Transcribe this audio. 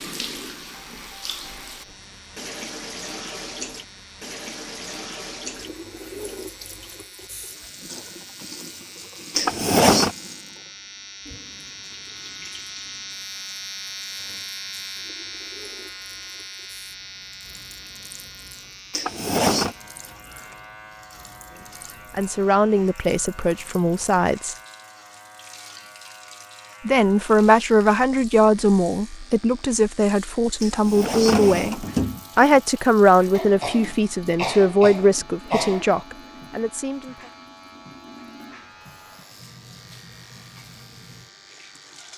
And surrounding the place approached from all sides. Then, for a matter of 100 yards or more, it looked as if they had fought and tumbled all the way. I had to come round within a few feet of them to avoid risk of hitting Jock, and it seemed